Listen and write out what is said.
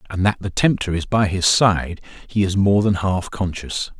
and that the tempter is by his side, he is more than half conscious.